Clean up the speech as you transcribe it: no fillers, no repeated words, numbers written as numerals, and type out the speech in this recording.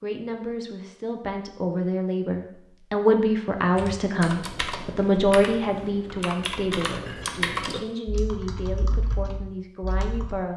Great numbers were still bent over their labor, and would be for hours to come, but the majority had leave to once day bigger, due to the ingenuity Bailey put forth in these grimy burrows.